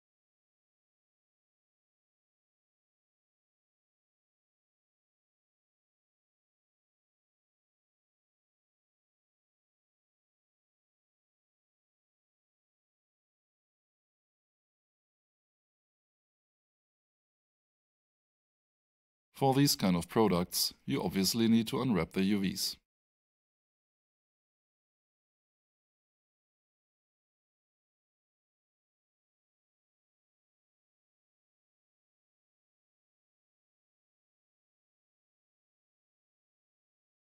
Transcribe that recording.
For these kind of products, you obviously need to unwrap the UVs.